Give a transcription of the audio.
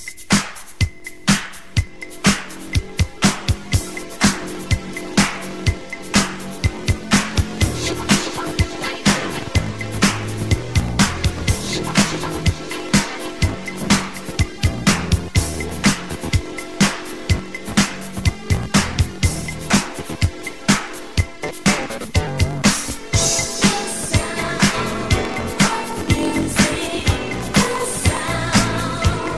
(no speech)